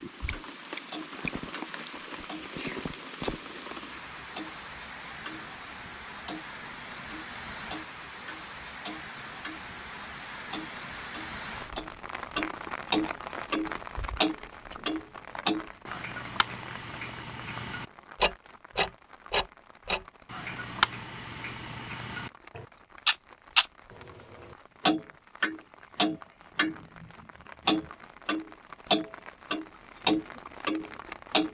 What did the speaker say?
(no speech)